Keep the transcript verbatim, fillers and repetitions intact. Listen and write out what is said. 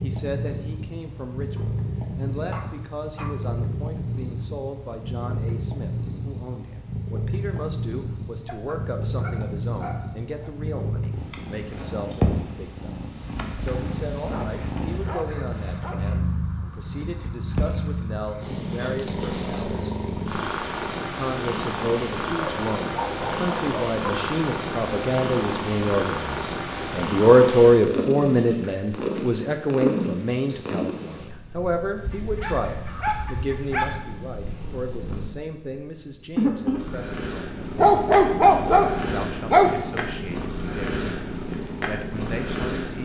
He said that he came from Richmond and left because he was on the point of being sold by John A. Smith, who owned him. What Peter must do was to work up something of his own and get the real money, make himself one of the big fellows. So he said all right, he would go in on that plan, and proceeded to discuss with Nell the various personalities he would need. Congress had voted a huge loan. A countrywide machine of propaganda was being organized, and the oratory of four minute men was echoing from Maine to California. However, he would try it. McGivney must be right, for it was the same thing Missus James had impressed upon him. Thou shalt be associated with their people, that when they shall receive